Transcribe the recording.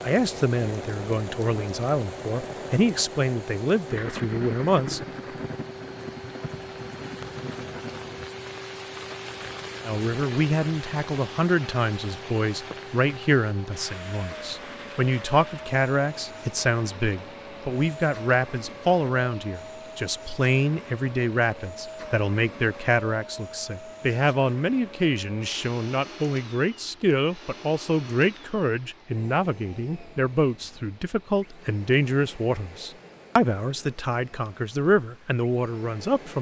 I asked the men what they were going to Orleans Island for, and he explained that they lived there through the winter months. Now, River, we hadn't tackled 100 times as boys right here on the St. Lawrence. When you talk of cataracts, it sounds big, but we've got rapids all around here, just plain everyday rapids that'll make their cataracts look sick. They have on many occasions shown not only great skill, but also great courage in navigating their boats through difficult and dangerous waters. 5 hours, the tide conquers the river, and the water runs up from